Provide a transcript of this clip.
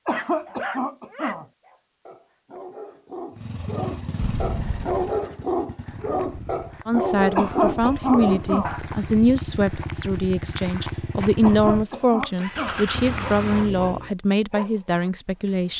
On side with profound humility, as the news swept through the exchange of the enormous fortune which his brother-in-law had made by his daring speculation.